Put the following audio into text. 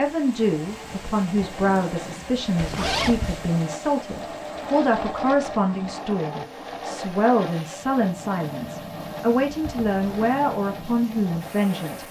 Evan Dhu, upon whose brow the suspicion that his sheep had been insulted, pulled up a corresponding stool, swelled in sullen silence, awaiting to learn where or upon whom vengeance